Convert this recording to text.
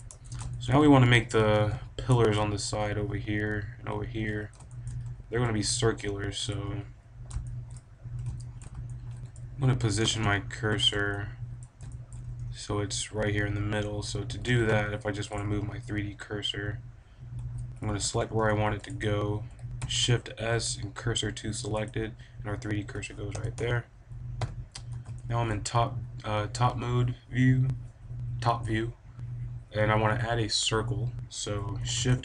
So now we want to make the pillars on the side over here and over here. They're going to be circular, so I'm going to position my cursor so it's right here in the middle. So to do that, if I just want to move my 3D cursor, I'm going to select where I want it to go, Shift S and cursor to selected, and our 3D cursor goes right there. Now I'm in top view, and I want to add a circle. So Shift